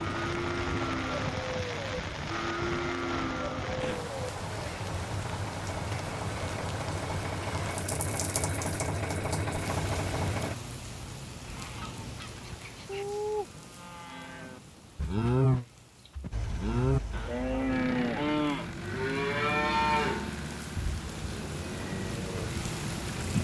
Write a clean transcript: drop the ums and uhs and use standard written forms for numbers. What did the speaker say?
(no speech)